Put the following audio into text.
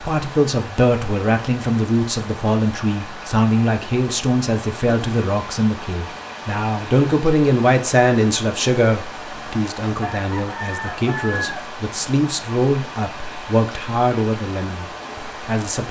Particles of dirt were rattling from the roots of the fallen tree, sounding like hailstones as they fell to the rocks in the cave. "Now, don't go putting in white sand instead of sugar," teased Uncle Daniel as the caterers, with sleeves rolled up, worked hard over the lemon. As the